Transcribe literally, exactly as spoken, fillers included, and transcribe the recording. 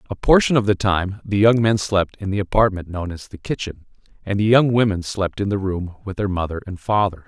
A portion of the time, the young men slept in the apartment known as the kitchen, and the young women slept in the room with their mother and father.